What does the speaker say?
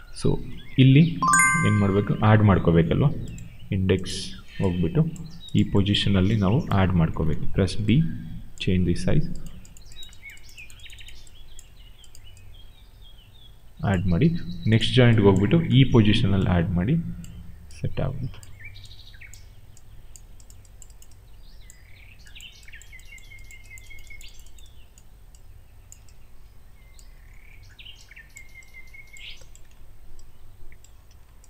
So ಇಲ್ಲಿ ಏನು ಮಾಡಬೇಕು, ಆ್ಯಡ್ ಮಾಡ್ಕೋಬೇಕಲ್ವ, ಇಂಡೆಕ್ಸ್ ಹೋಗ್ಬಿಟ್ಟು ಈ ಪೊಸಿಷನಲ್ಲಿ ನಾವು ಆ್ಯಡ್ ಮಾಡ್ಕೋಬೇಕು. Press B, change the size, add ಮಾಡಿ. ನೆಕ್ಸ್ಟ್ ಜಾಯಿಂಟ್ಗೆ ಹೋಗ್ಬಿಟ್ಟು ಈ ಪೊಸಿಷನಲ್ಲಿ ಆ್ಯಡ್ ಮಾಡಿ, ಸೆಟ್ ಆಗುತ್ತೆ.